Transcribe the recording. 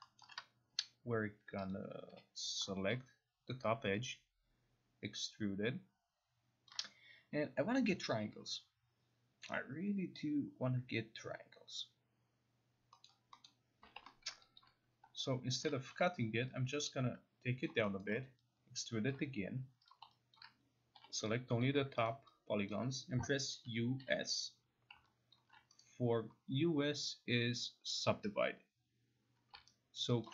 we're gonna select the top edge, extrude it, and I want to get triangles. I really do want to get triangles. So instead of cutting it, I'm just gonna take it down a bit, extrude it again, select only the top polygons, and press US. For US is subdivide. So